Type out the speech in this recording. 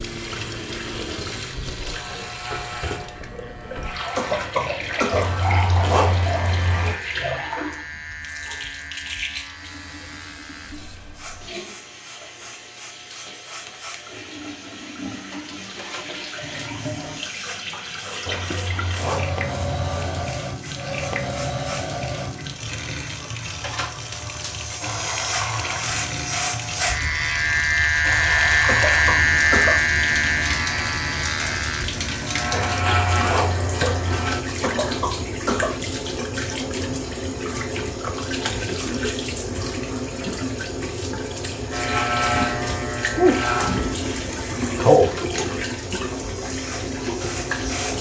Cold.